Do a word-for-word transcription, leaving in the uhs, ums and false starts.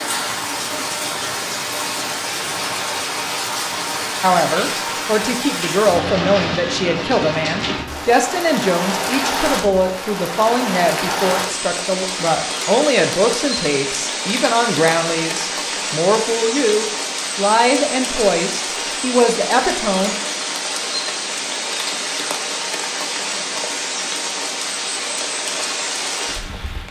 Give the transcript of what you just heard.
However, or to keep the girl from knowing that she had killed a man, Destin and Jones each put a bullet through the falling head before it struck the rug. Only in books and tapes, even on Groundlings, more fool you. Lithe and poised, he was the epitome